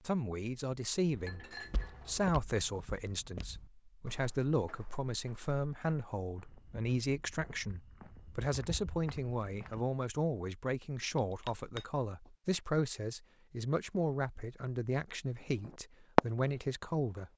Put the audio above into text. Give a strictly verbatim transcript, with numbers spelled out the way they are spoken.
Some weeds are deceiving. Sow thistle, for instance, which has the look of promising firm handhold and easy extraction, but has a disappointing way of almost always breaking short off at the collar. This process is much more rapid under the action of heat than when it is colder.